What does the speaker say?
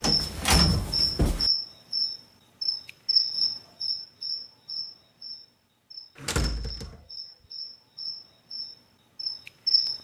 (no speech)